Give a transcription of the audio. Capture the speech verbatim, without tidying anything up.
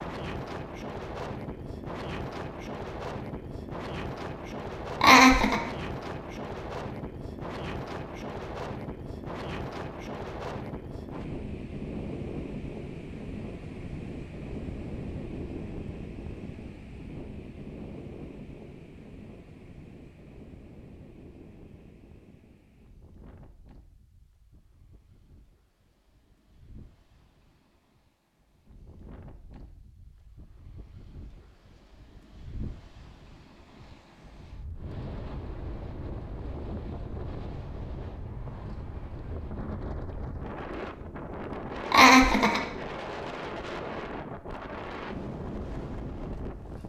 (no speech)